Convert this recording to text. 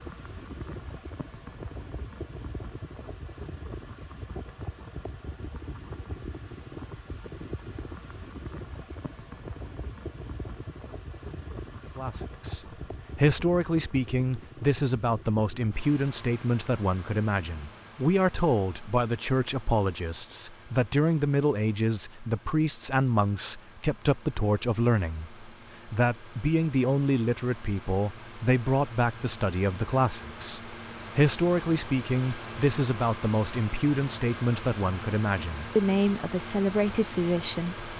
Classics. Historically speaking, this is about the most impudent statement that one could imagine. We are told by the church apologists that during the Middle Ages, the priests and monks kept up the torch of learning, that, being the only literate people, they brought back the study of the classics. Historically speaking, this is about the most impudent statement that one could imagine. The name of a celebrated physician